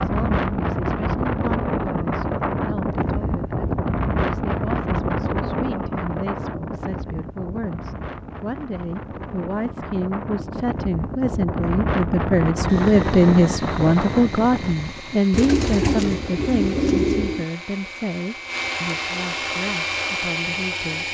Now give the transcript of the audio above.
Solomon makes a special promise to help to talk with them, because their voices were so sweet and they spoke such beautiful words. One day, the wise king was chatting pleasantly with the birds who lived in his wonderful garden, and these are some of the things he heard them say, and his last breath upon the heater.